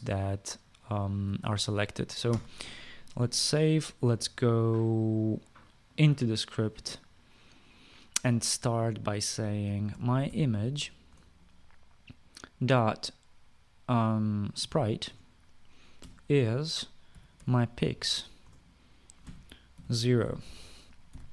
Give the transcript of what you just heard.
that are selected. So let's save, let's go into the script and start by saying my image dot sprite is my pix 0.